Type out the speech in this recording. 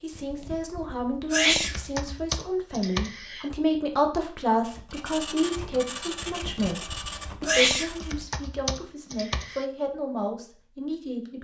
He thinks there is no harm in doing risky things for his own family, and he made me out of glass because the little cat threw too much milk. It was hearing him speak out of his neck, for he had no mouth, immediately